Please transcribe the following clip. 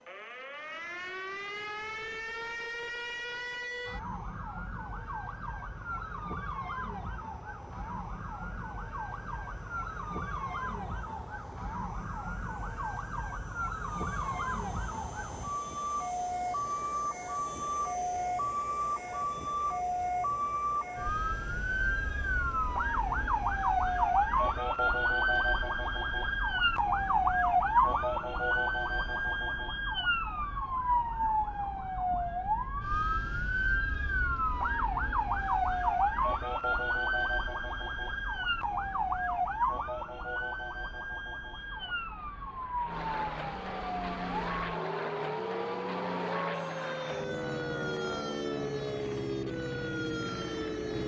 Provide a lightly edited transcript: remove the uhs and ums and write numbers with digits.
(no speech)